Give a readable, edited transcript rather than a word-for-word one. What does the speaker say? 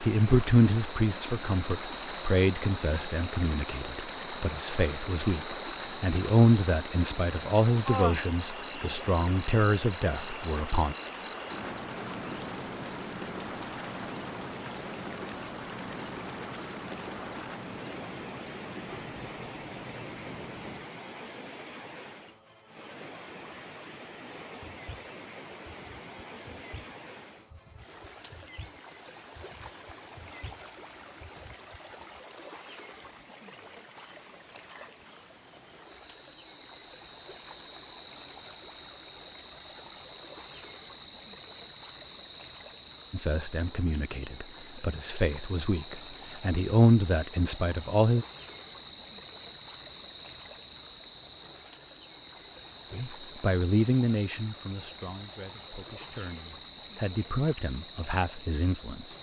He importuned his priests for comfort, prayed, confessed, and communicated, but his faith was weak, and he owned that, in spite of all his devotions, the strong terrors of death were upon him. Confessed and communicated, but his faith was weak, and he owned that, in spite of all his by relieving the nation from the strong dread of popish tyranny, had deprived him of half his influence.